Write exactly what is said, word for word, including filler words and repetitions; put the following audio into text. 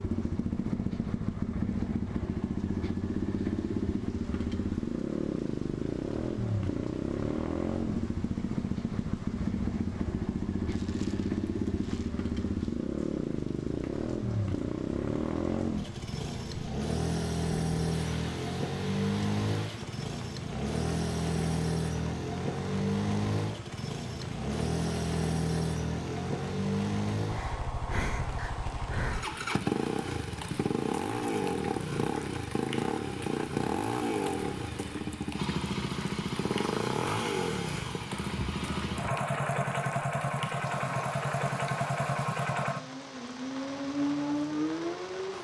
(no speech)